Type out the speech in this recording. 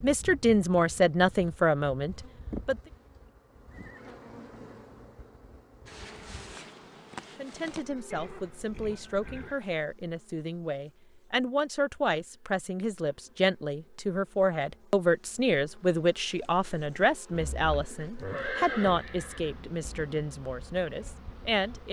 Mr. Dinsmore said nothing for a moment, but contented himself with simply stroking her hair in a soothing way, and once or twice pressing his lips gently to her forehead. Overt sneers with which she often addressed Miss Allison had not escaped Mr. Dinsmore's notice, and